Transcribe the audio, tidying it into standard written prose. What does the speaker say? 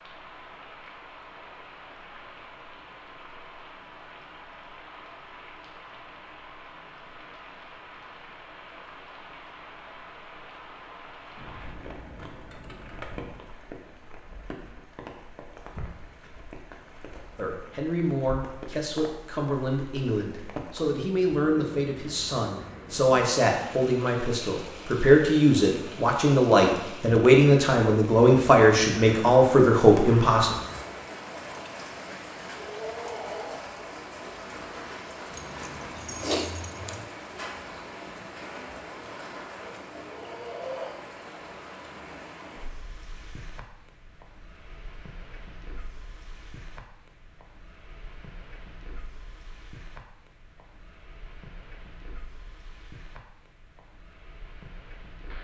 Henry Moore, Keswick, Cumberland, England, so that he may learn the fate of his son. So I sat, holding my pistol, prepared to use it, watching the light, and awaiting the time when the glowing fire should make all further hope impossible.